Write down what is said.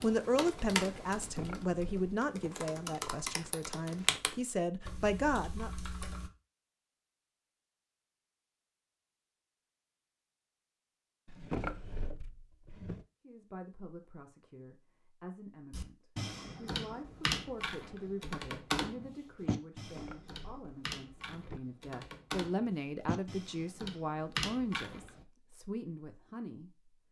When the Earl of Pembroke asked him whether he would not give way on that question for a time, he said, "By God, not..." Accused by the public prosecutor as an emigrant, whose life was forfeit to the Republic under the decree which banished all emigrants on pain of death. Their lemonade out of the juice of wild oranges, sweetened with honey,